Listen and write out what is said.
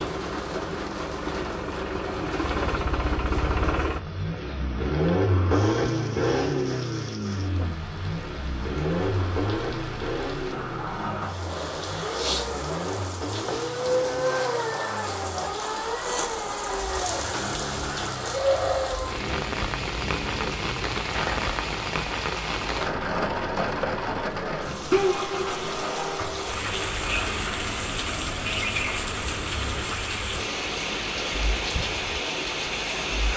(no speech)